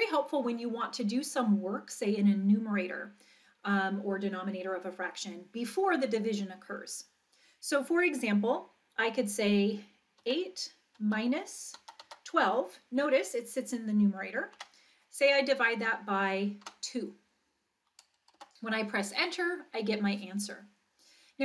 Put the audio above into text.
helpful when you want to do some work, say in a numerator or denominator of a fraction, before the division occurs. So for example, I could say 8 minus 12. Notice it sits in the numerator. Say I divide that by 2. When I press enter, I get my answer.